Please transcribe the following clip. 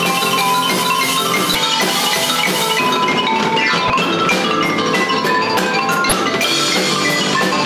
(no speech)